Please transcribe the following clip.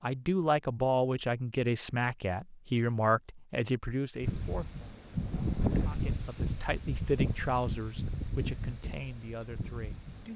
I do like a ball which I can get a smack at, he remarked as he produced a fourth ball from the pocket of his tightly fitting trousers which had contained the other 3.